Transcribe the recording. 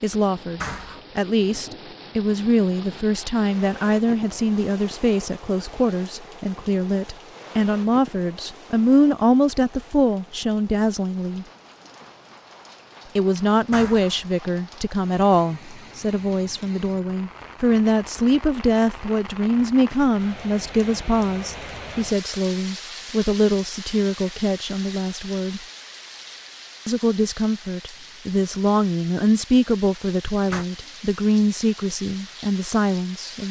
is Lawford. At least, it was really the first time that either had seen the other's face at close quarters and clear lit. And on Lawford's, a moon almost at the full shone dazzlingly. "It was not my wish, Vicar, to come at all," said a voice from the doorway. "For in that sleep of death what dreams may come must give us pause," he said slowly, with a little satirical catch on the last word. Physical discomfort, this longing unspeakable for the twilight, the green secrecy, and the silence of